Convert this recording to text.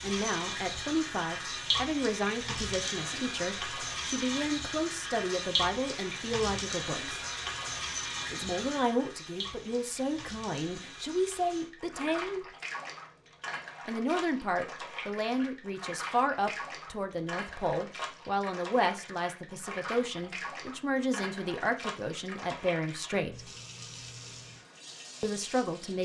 And now, at 25, having resigned her position as teacher, she began close study of the Bible and theological books. It's more than I ought to give, but you're so kind. Shall we say the 10? In the northern part, the land reaches far up toward the North Pole, while on the west lies the Pacific Ocean, which merges into the Arctic Ocean at Bering Strait. It was a struggle to make